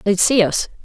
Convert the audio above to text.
It's Ceos.